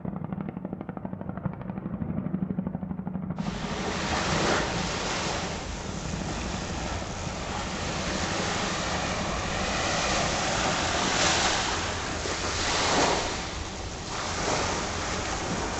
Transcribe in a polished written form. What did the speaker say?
(no speech)